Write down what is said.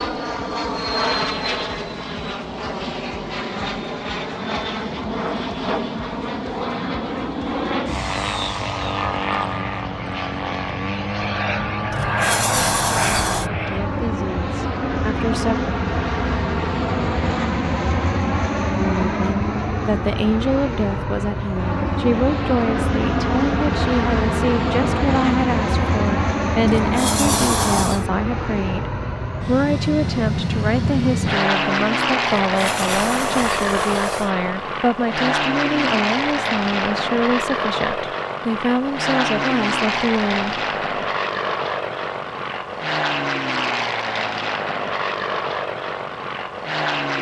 That the angel of death was at hand. She wrote joyously, telling that she had received just what I had asked for, and in every detail as I had prayed. Were I to attempt to write the history of the months that followed, a long chapter would be required, but my testimony along this line is surely sufficient. They found themselves at last left alone.